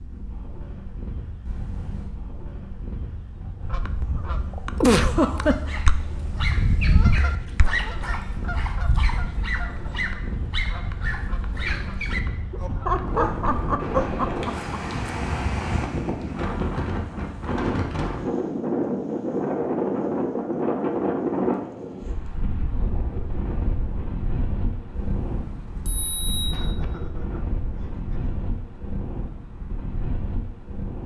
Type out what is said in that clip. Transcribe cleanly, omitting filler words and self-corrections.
(no speech)